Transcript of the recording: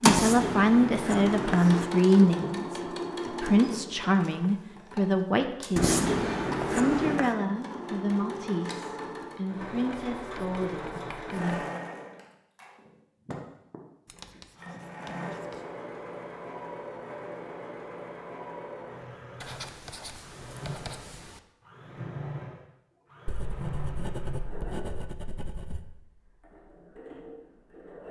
Marcella finally decided upon 3 names: Prince Charming for the White Kitty, Cinderella for the Maltese, and Princess Golden for the...